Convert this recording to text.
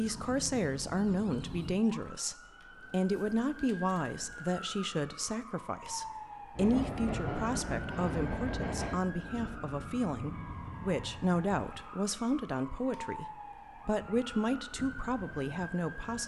These corsairs are known to be dangerous, and it would not be wise that she should sacrifice any future prospect of importance on behalf of a feeling which, no doubt, was founded on poetry, but which might too probably have no possible